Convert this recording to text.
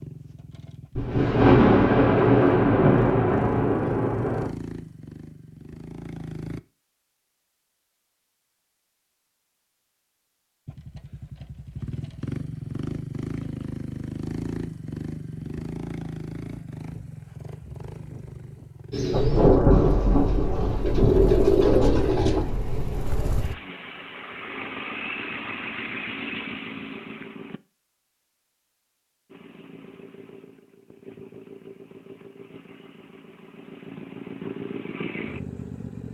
(no speech)